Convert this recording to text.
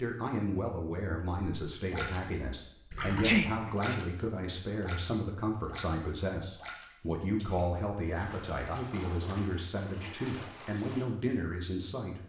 I am well aware mine is a state of happiness, and yet how gladly could I spare some of the comforts I possess. What you call healthy appetite I feel is hunger's savage tooth, and when no dinner is in sight,